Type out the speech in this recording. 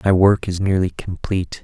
My work is nearly complete.